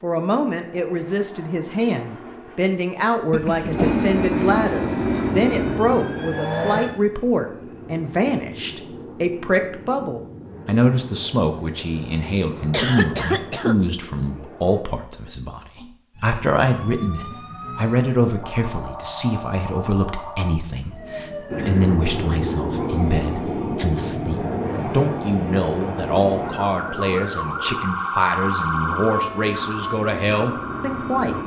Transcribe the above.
For a moment it resisted his hand, bending outward like a distended bladder. Then it broke with a slight report and vanished, a pricked bubble. I noticed the smoke which he inhaled continually oozed from all parts of his body. After I had written it, I read it over carefully to see if I had overlooked anything, and then wished myself in bed and asleep. Don't you know that all card players and chicken fighters and horse racers go to hell? Think white.